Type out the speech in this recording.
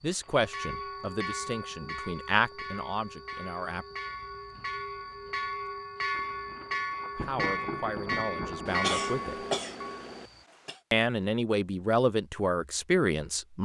This question of the distinction between act and object in our power of acquiring knowledge is bound up with it. Can in any way be relevant to our experience